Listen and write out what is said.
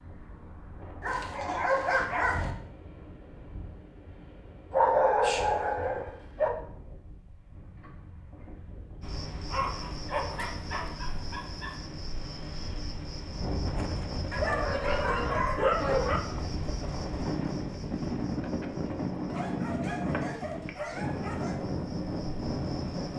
(no speech)